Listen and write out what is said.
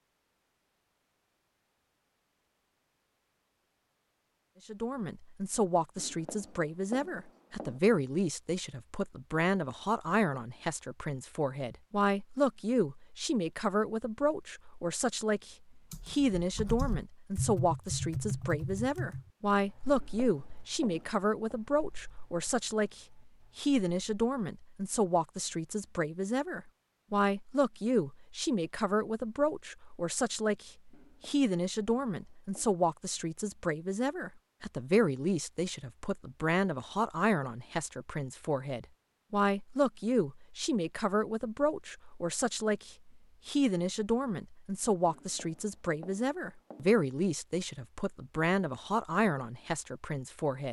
Adornment, and so walk the streets as brave as ever. At the very least, they should have put the brand of a hot iron on Hester Prynne's forehead. Why, look you, she may cover it with a brooch, or such like heathenish adornment, and so walk the streets as brave as ever. Why, look you, she may cover it with a brooch, or such like heathenish adornment, and so walk the streets as brave as ever. Why, look you, she may cover it with a brooch, or such like heathenish adornment, and so walk the streets as brave as ever. At the very least, they should have put the brand of a hot iron on Hester Prynne's forehead. Why, look you, she may cover it with a brooch, or such like heathenish adornment, and so walk the streets as brave as ever. At the very least, they should have put the brand of a hot iron on Hester Prynne's forehead.